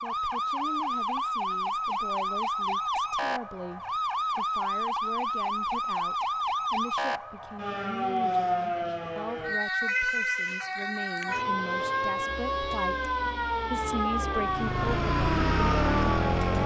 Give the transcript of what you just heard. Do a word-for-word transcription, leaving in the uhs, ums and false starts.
While pitching in the heavy seas, the boilers leaked terribly. The fires were again put out, and the ship became unmanageable. Twelve wretched persons remained in most desperate plight, the seas breaking over them from time to time.